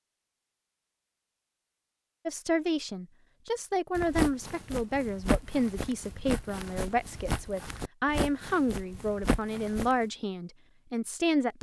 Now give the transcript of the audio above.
Of starvation, just like one of them respectable beggars what pins a piece of paper on their waistcoats with "I am hungry" wrote upon it in large hand, and stands at